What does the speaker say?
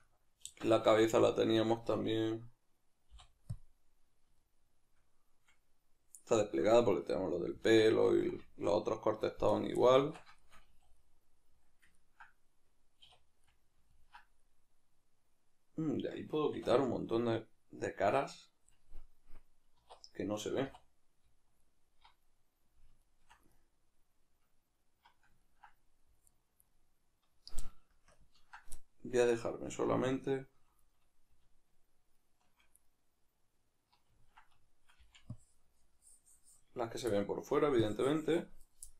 La cabeza la teníamos también. Está desplegada porque tenemos lo del pelo y los otros cortes estaban igual. De ahí puedo quitar un montón de caras que no se ven. Voy a dejarme solamente las que se ven por fuera, evidentemente.